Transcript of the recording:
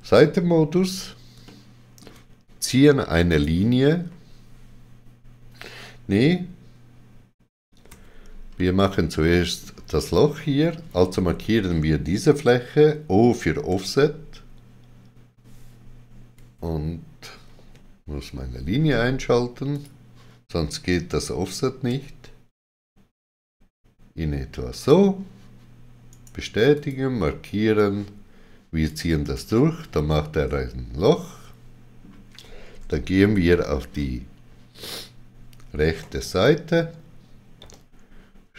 Seitenmodus, Ziehen einer Linie. Nee, wir machen zuerst das Loch hier, also markieren wir diese Fläche, O für Offset und muss meine Linie einschalten, sonst geht das Offset nicht. In etwa so, bestätigen, markieren, wir ziehen das durch, dann macht er ein Loch, dann gehen wir auf die rechte Seite,